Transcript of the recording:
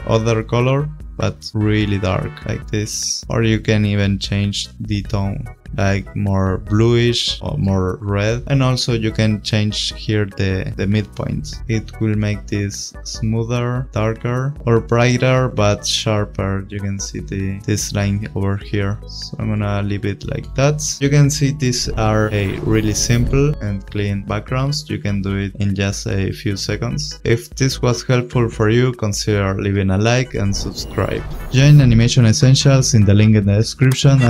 other color, but really dark like this. Or you can even change the tone, like more bluish or more red. And also you can change here the midpoint. It will make this smoother, darker, or brighter but sharper. You can see this line over here. So I'm gonna leave it like that. You can see these are a really simple and clean backgrounds. You can do it in just a few seconds. If this was helpful for you, consider leaving a like and subscribe. Join Animation Essentials in the link in the description.